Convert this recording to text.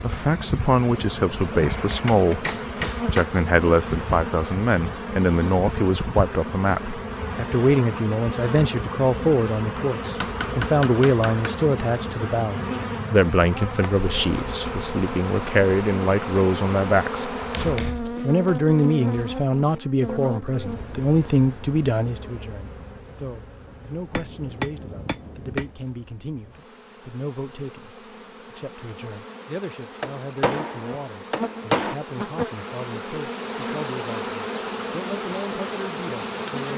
The facts upon which his hopes were based were small. Jackson had less than 5,000 men, and in the north he was wiped off the map. After waiting a few moments, I ventured to crawl forward on the quartz, and found the wheel line was still attached to the bow. Their blankets and rubber sheets for sleeping were carried in light rows on their backs. So, whenever during the meeting there is found not to be a quorum present, the only thing to be done is to adjourn. Though, if no question is raised about it, the debate can be continued, with no vote taken, except to adjourn. The other ships now had their boats in the water, and Captain Hawkins called them first to tell the advisors, "Don't let the man-puzzlers beat us."